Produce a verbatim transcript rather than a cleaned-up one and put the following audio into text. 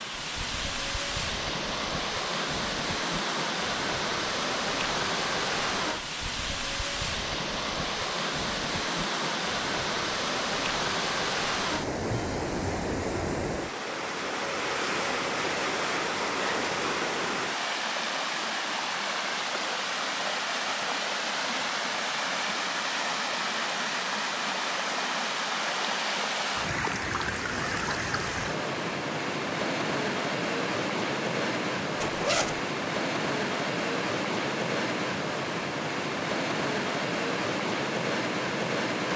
(no speech)